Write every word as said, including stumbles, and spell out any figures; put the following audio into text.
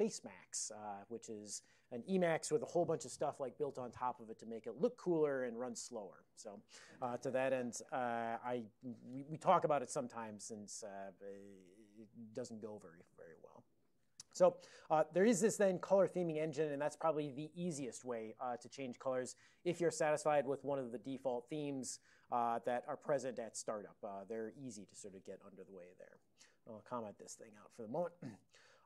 Spacemax, uh, which is an Emacs with a whole bunch of stuff like built on top of it to make it look cooler and run slower. So uh, to that end, uh, I we, we talk about it sometimes since uh, it doesn't go very, very well. So uh, there is this then color theming engine, and that's probably the easiest way uh, to change colors if you're satisfied with one of the default themes uh, that are present at startup. Uh, they're easy to sort of get under the way there. I'll comment this thing out for the moment.